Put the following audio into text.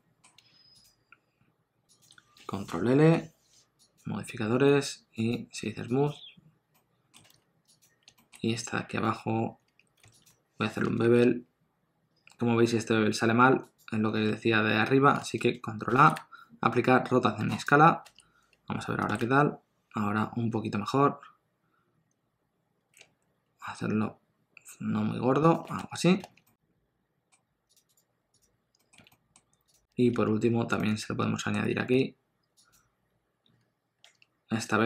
Control L, modificadores y se dice Smooth. Y esta de aquí abajo voy a hacerle un bevel. Como veis, este bevel sale mal, en lo que decía de arriba, así que Control A, aplicar rotación y escala. Vamos a ver ahora qué tal. Ahora un poquito mejor. Hacerlo no muy gordo, algo así. Y por último también se lo podemos añadir aquí. Esta vez